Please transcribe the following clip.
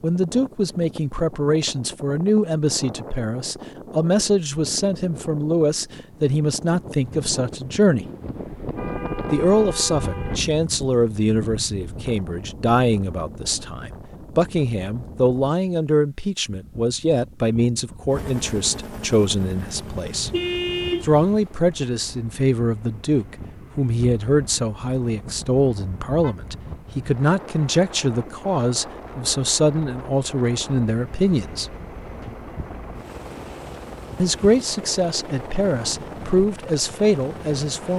When the Duke was making preparations for a new embassy to Paris, a message was sent him from Louis that he must not think of such a journey. The Earl of Suffolk, Chancellor of the University of Cambridge, dying about this time, Buckingham, though lying under impeachment, was yet, by means of court interest, chosen in his place. Strongly prejudiced in favor of the Duke, whom he had heard so highly extolled in Parliament, he could not conjecture the cause of so sudden an alteration in their opinions. His great success at Paris proved as fatal as his former